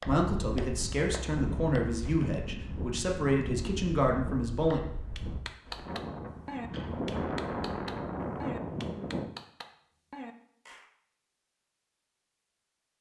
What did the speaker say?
My Uncle Toby had scarce turned the corner of his yew hedge, which separated his kitchen garden from his bowling.